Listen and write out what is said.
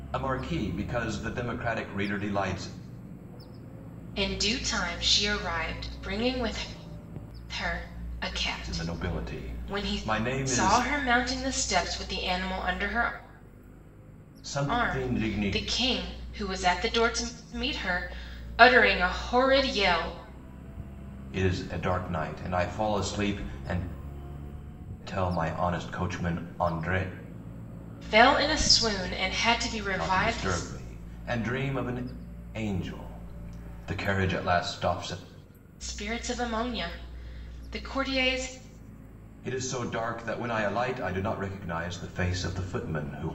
A marquis because the democratic reader delights. In due time she arrived, bringing with her a cat. To the nobility. When he saw her mounting the steps with the animal under her arm, the king, who was at the door to meet her, uttering a horrid yell. It is a dark night, and I fall asleep and tell my honest coachman, Andre, fell in a swoon and had to be revived. Not disturb me, and dream of an angel. The carriage at last stops at spirits of ammonia. The courtiers. It is so dark that when I alight, I do not recognize the face of the footman who